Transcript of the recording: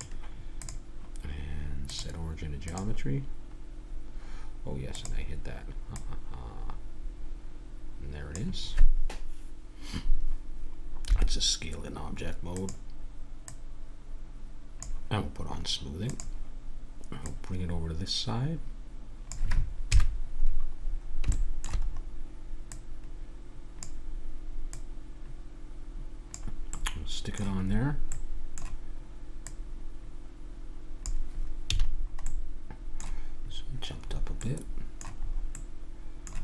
And set origin to geometry. Oh yes, and I hit that. And there it is. Let's just scale in object mode. And we'll put on smoothing. We'll bring it over to this side. We'll stick it on there. So it jumped up a bit.